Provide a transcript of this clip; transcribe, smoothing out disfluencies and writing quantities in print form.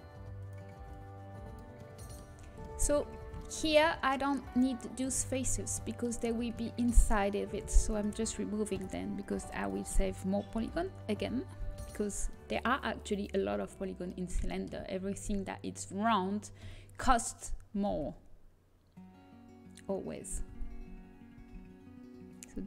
So here I don't need those faces because they will be inside of it, so I'm just removing them because I will save more polygon again, because there are actually a lot of polygon in Cylinder. Everything that is round costs more always.